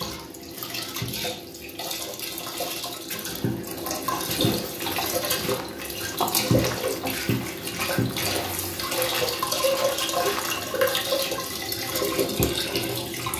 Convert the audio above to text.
(no speech)